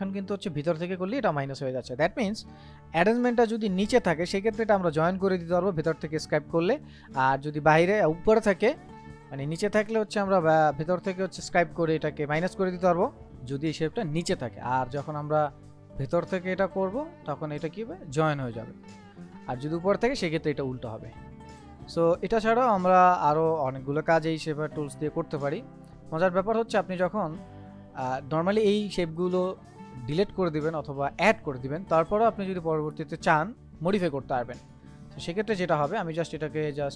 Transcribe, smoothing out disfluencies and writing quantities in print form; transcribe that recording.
এখন কিন্তু হচ্ছে ভিতর থেকে করলে এটা মাইনাস হয়ে যাচ্ছে। দ্যাট মিনস অ্যারেঞ্জমেন্টটা যদি নিচে থাকে সেক্ষেত্রে এটা আমরা জয়েন করে দিতে পারবো ভিতর থেকে স্ক্রাইব করলে, আর যদি বাইরে উপরে থাকে মানে নিচে থাকলে হচ্ছে আমরা ভিতর থেকে হচ্ছে স্ক্রাইব করে এটাকে মাইনাস করে দিতে পারবো যদি এই শেপটা নিচে থাকে। আর যখন আমরা ভেতর থেকে এটা করব তখন এটা কি হবে, জয়েন হয়ে যাবে। আর যদি উপর থেকে সেক্ষেত্রে এটা উল্টো হবে। সো এটা ছাড়াও আমরা আরও অনেকগুলো কাজ এই শেপার টুলস দিয়ে করতে পারি। মজার ব্যাপার হচ্ছে আপনি যখন নর্মালি এই শেপগুলো ডিলিট করে দিবেন অথবা অ্যাড করে দিবেন, তারপরেও আপনি যদি পরবর্তীতে চান মডিফাই করতে পারবেন। তো সেক্ষেত্রে যেটা হবে, আমি জাস্ট এটাকে